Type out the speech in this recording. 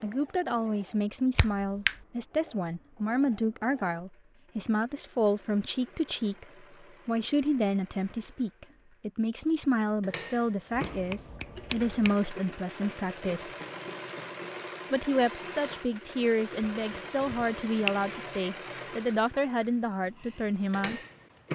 A group that always makes me smile is this one, Marmaduke Argyle. His mouth is full from cheek to cheek. Why should he then attempt to speak? It makes me smile, but still the fact is, it is a most unpleasant practice. But he wept such big tears and begged so hard to be allowed to stay that the doctor hadn't the heart to turn him out.